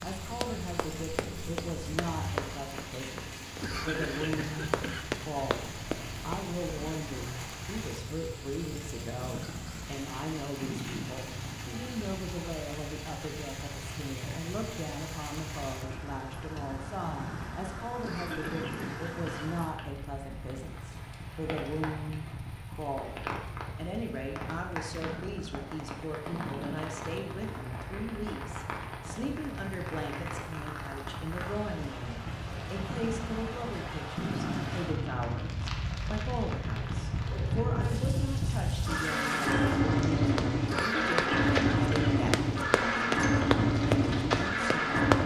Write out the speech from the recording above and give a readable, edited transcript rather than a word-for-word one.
As Calder had predicted, it was not a pleasant business. But it wouldn't fall. I will warn you, he was hurt 3 weeks ago, and I know these people. He leaned over the rail of the upper deck of the steamer and looked down upon the boat lashed alongside. As Calder had predicted, it was not a pleasant business, for the wind crawled. At any rate, I was so pleased with these poor people that I stayed with them 3 weeks, sleeping under blankets on the couch in the drawing room, in place full of lovely pictures, faded flowers, like all the house. For I would not touch the young man.